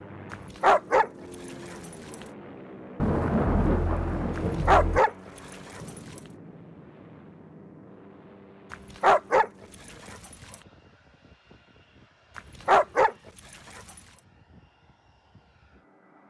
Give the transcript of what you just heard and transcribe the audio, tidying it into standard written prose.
(no speech)